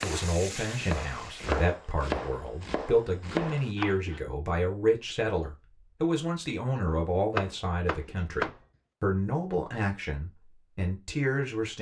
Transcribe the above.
It was an old-fashioned house for that part of the world, built a good many years ago by a rich settler who was once the owner of all that side of the country. Her noble action and tears were